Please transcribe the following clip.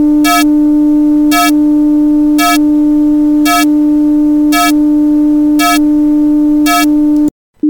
(no speech)